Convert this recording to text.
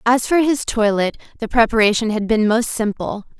As for his toilet, the preparation had been most simple.